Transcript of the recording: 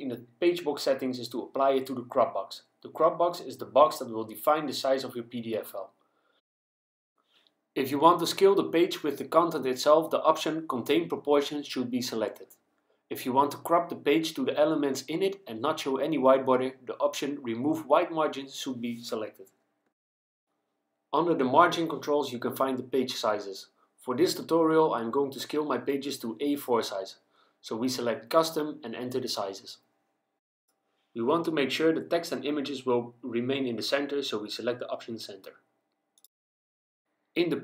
in the page box settings is to apply it to the crop box. The crop box is the box that will define the size of your PDF file. If you want to scale the page with the content itself, the option Contain Proportions should be selected. If you want to crop the page to the elements in it and not show any white border, the option Remove White Margins should be selected. Under the margin controls you can find the page sizes. For this tutorial I am going to scale my pages to A4 size. So we select Custom and enter the sizes. We want to make sure the text and images will remain in the center, so we select the option Center. In the